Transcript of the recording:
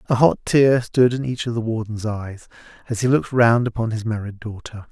A hot tear stood in each of the warden's eyes as he looked round upon his married daughter.